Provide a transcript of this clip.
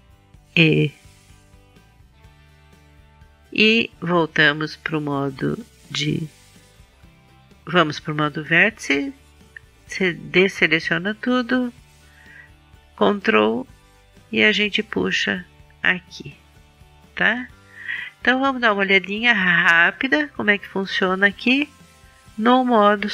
E voltamos para o modo de... Vamos para o modo vértice, você desseleciona tudo, Ctrl, e a gente puxa aqui, tá? Então vamos dar uma olhadinha rápida como é que funciona aqui no modo